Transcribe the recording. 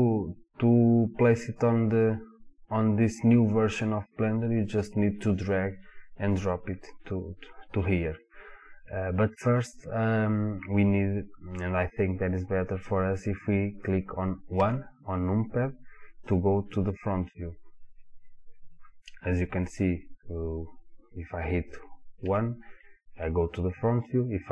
to place it on this new version of Blender, you just need to drag and drop it to here. But first we need, and I think that is better for us if we click on 1 on numpad to go to the front view. As you can see, if I hit 1, I go to the front view. If